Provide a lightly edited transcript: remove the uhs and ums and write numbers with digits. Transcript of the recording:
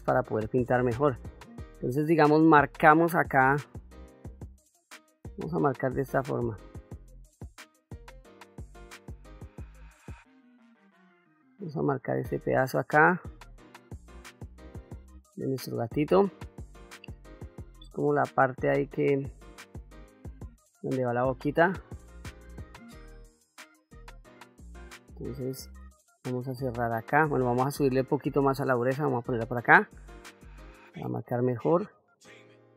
para poder pintar mejor. Entonces digamos marcamos acá, vamos a marcar de esta forma. Vamos a marcar este pedazo acá de nuestro gatito. Es como la parte ahí que donde va la boquita. Entonces vamos a cerrar acá. Bueno, vamos a subirle un poquito más a la dureza, vamos a ponerla por acá para marcar mejor.